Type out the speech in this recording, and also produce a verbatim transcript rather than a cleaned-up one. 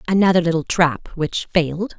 Another little trap which failed.